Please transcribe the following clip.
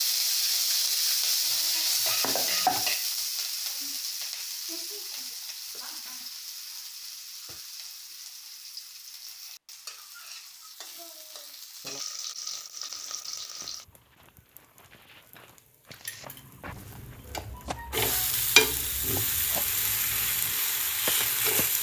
(no speech)